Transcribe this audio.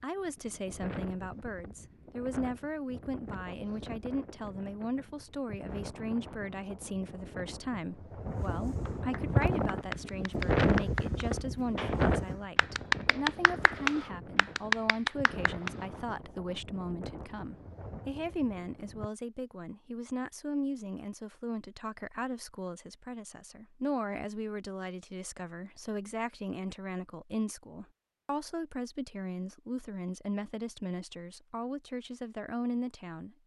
I was to say something about birds. There was never a week went by in which I didn't tell them a wonderful story of a strange bird I had seen for the first time. Well, I could write about that strange bird and make it just as wonderful as I liked. But nothing of the kind happened, although on 2 occasions I thought the wished moment had come. A heavy man as well as a big one, he was not so amusing and so fluent a talker out of school as his predecessor, nor, as we were delighted to discover, so exacting and tyrannical in school. Also Presbyterians, Lutherans, and Methodist ministers, all with churches of their own in the town,